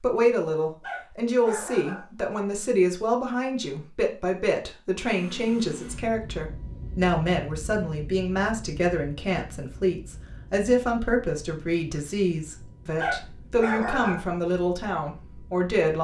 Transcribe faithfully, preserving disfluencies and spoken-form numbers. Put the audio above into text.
But wait a little, and you will see that when the city is well behind you, bit by bit, the train changes its character. Now men were suddenly being massed together in camps and fleets, as if on purpose to breed disease. That, though you come from the little town, or did